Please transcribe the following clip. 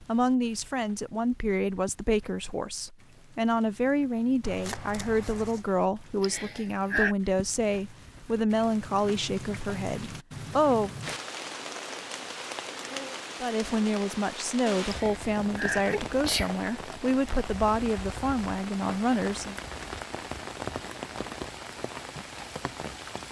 Among these friends at one period was the baker's horse, and on a very rainy day I heard the little girl, who was looking out of the window, say, with a melancholy shake of her head, "Oh!" But if when there was much snow the whole family desired to go somewhere, we would put the body of the farm wagon on runners